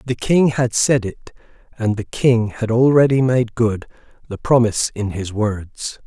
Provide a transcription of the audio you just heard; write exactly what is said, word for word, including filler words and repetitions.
The king had said it, and the king had already made good the promise in his words.